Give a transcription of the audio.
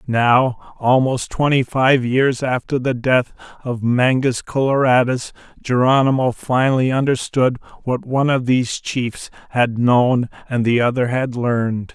Now, almost 25 years after the death of Mangus Coloradus, Geronimo finally understood what one of these chiefs had known and the other had learned.